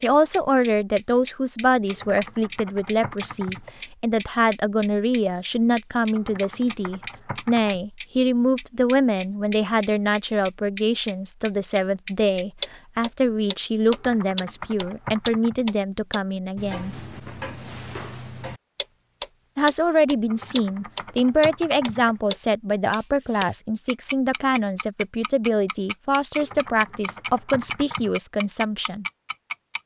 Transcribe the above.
He also ordered that those whose bodies were afflicted with leprosy and that had a gonorrhea should not come into the city. Nay, he removed the women when they had their natural purgations till the 7th day, after which he looked on them as pure, and permitted them to come in again. As has already been seen, the imperative example set by the upper class in fixing the canons of reputability fosters the practice of conspicuous consumption.